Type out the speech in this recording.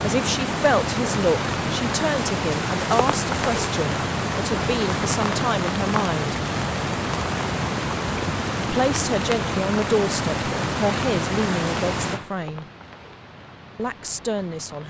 As if she felt his look, she turned to him and asked a question that had been for some time in her mind. He placed her gently on the doorstep, her head leaning against the frame. Black sternness on